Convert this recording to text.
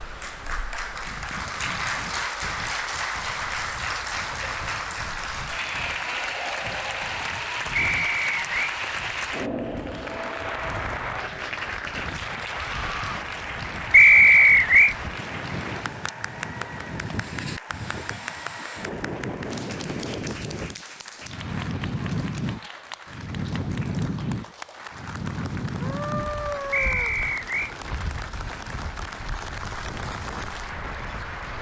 (no speech)